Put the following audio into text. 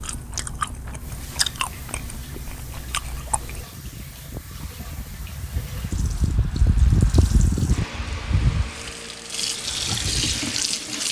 (no speech)